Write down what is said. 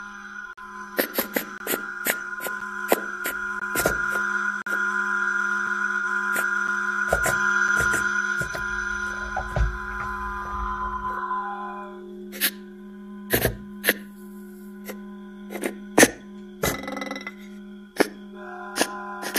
(no speech)